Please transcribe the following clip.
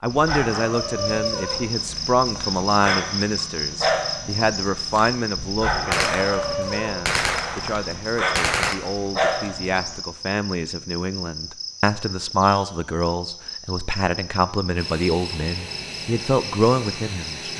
I wondered as I looked at him if he had sprung from a line of ministers. He had the refinement of look and air of command, which are the heritage of the old ecclesiastical families of New England. Asked in the smiles of the girls, and was patted and complimented by the old men, he had felt growing within him